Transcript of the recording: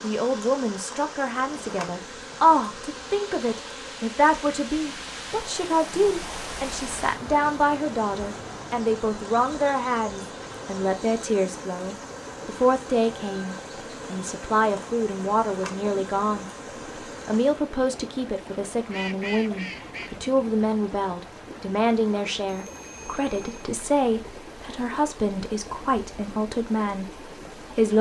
The old woman struck her hands together. "Ah, to think of it! If that were to be, what should I do?" And she sat down by her daughter, and they both wrung their hands and let their tears flow. The fourth day came, and the supply of food and water was nearly gone. Emile proposed to keep it for the sick man and the women, but 2 of the men rebelled, demanding their share. Credited to say that her husband is quite an altered man. His